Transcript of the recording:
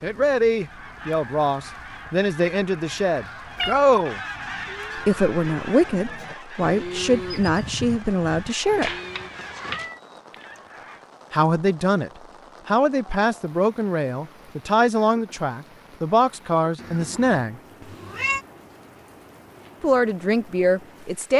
"Get ready," yelled Ross. Then as they entered the shed, "Go!" If it were not wicked, why should not she have been allowed to share it? How had they done it? How had they passed the broken rail, the ties along the track, the boxcars, and the snag? People are to drink beer. It's